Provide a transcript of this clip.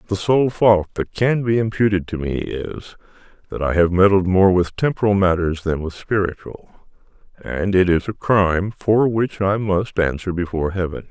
The sole fault that can be imputed to me is that I have meddled more with temporal matters than with spiritual, and it is a crime for which I must answer before heaven.